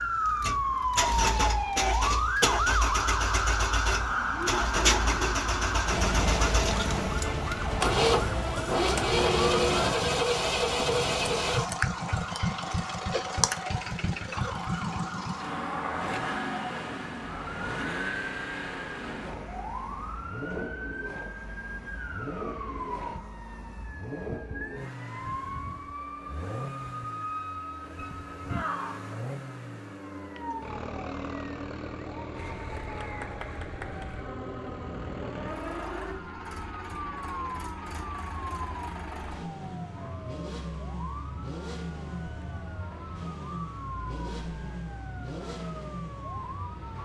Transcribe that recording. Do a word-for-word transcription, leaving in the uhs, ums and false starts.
(no speech)